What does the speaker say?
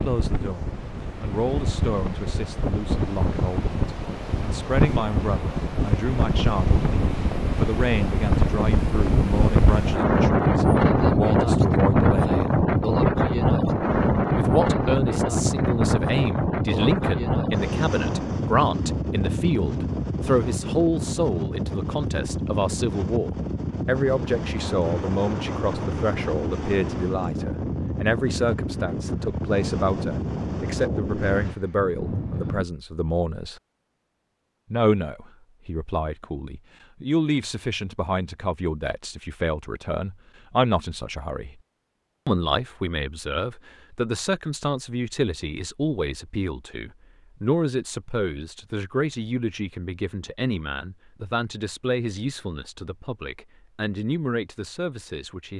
closed the door and rolled a stone to assist the loosened lock in opening it, and spreading my umbrella, I drew my chart underneath, for the rain began to drive through the moaning branches of the trees and warned us to avoid the lane. With what earnest singleness of aim did Lincoln, in the cabinet, Grant, in the field, throw his whole soul into the contest of our Civil War. Every object she saw the moment she crossed the threshold appeared to delight her, and every circumstance that took place about her, except the preparing for the burial and the presence of the mourners. "No, no," he replied coolly. "You'll leave sufficient behind to cover your debts if you fail to return. I'm not in such a hurry." In common life we may observe that the circumstance of utility is always appealed to, nor is it supposed that a greater eulogy can be given to any man than to display his usefulness to the public and enumerate the services which he